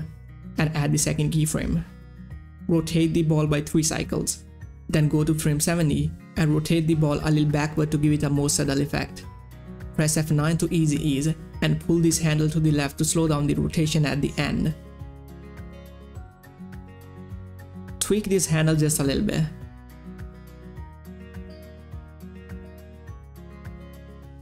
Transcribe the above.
and add the second keyframe. Rotate the ball by 3 cycles. Then go to frame 70 and rotate the ball a little backward to give it a more subtle effect. Press F9 to easy ease and pull this handle to the left to slow down the rotation at the end. Tweak this handle just a little bit.